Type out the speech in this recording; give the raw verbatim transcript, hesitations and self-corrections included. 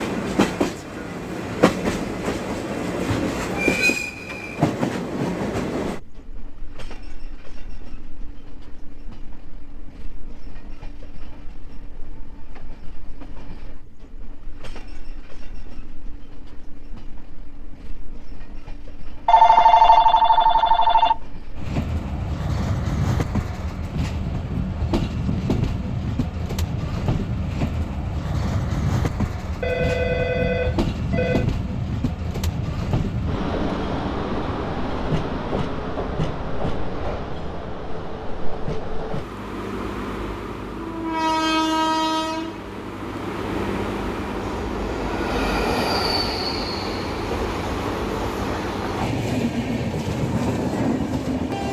(no speech)